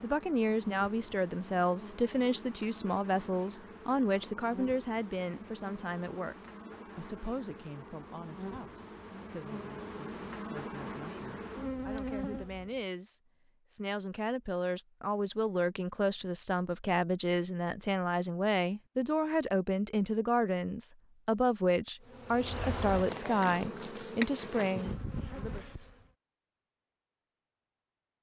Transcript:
The buccaneers now bestirred themselves to finish the 2 small vessels on which the carpenters had been for some time at work. I suppose it came from Onyx House, said I don't care who the man is. Snails and caterpillars always will lurk in close to the stump of cabbages in that tantalizing way. The door had opened into the gardens, above which arched a starlit sky, into spring.